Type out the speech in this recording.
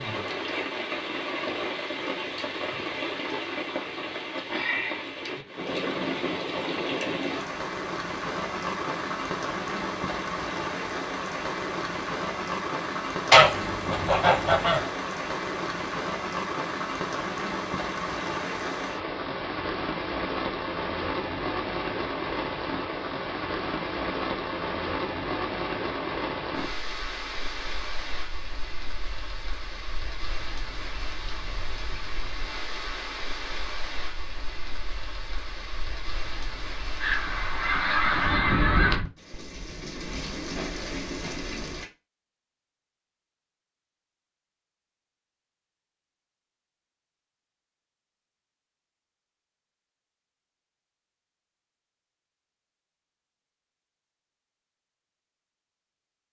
(no speech)